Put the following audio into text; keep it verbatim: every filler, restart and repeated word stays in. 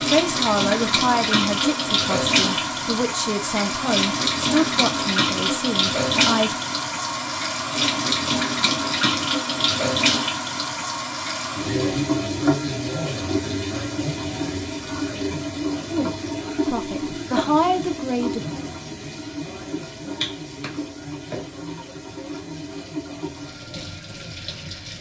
Grace Harlow, attired in her gypsy costume, for which she had sent home, stood watching the gay scene, her eyes profit. The higher the grade of